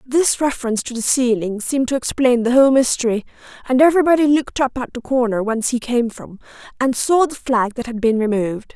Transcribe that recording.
This reference to the ceiling seemed to explain the whole mystery, and everybody looked up at the corner whence he came from, and saw the flag that had been removed.